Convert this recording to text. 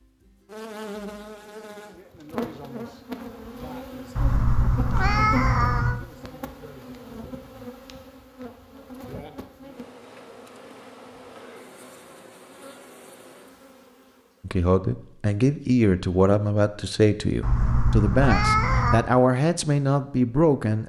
Quixote, and give ear to what I'm about to say to you. To the bats, that our heads may not be broken